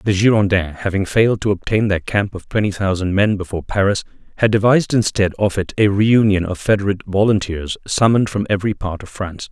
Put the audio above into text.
The Girondins, having failed to obtain their camp of 20,000 men before Paris, had devised instead of it a reunion of Federate volunteers summoned from every part of France.